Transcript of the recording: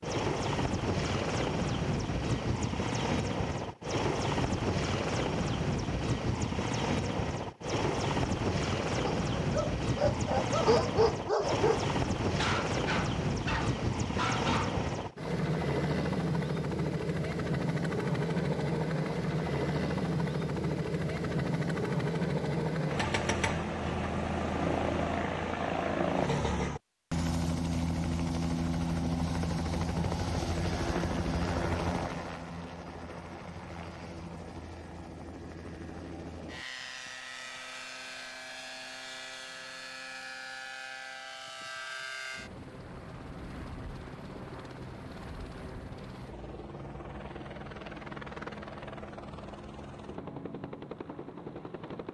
(no speech)